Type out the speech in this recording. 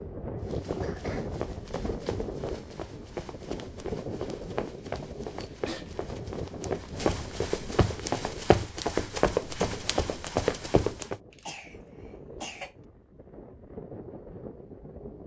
(no speech)